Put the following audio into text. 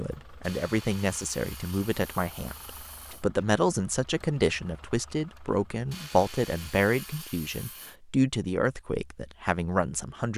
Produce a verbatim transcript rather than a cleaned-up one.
wood, and everything necessary to move it at my hand. But the metal's in such a condition of twisted, broken, vaulted, and buried confusion due to the earthquake that, having run some hundred